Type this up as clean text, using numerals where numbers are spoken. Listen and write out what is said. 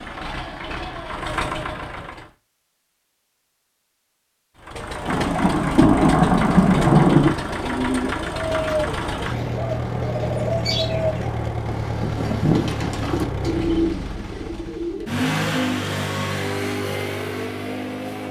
(no speech)